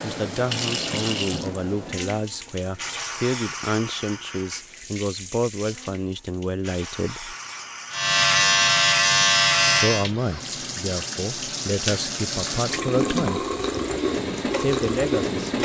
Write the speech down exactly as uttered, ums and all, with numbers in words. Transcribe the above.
Mister Grantham's own room overlooked a large square filled with ancient trees and was both well furnished and well lighted. So am I. Therefore, let us keep apart for a time. Save the legacy, sweet.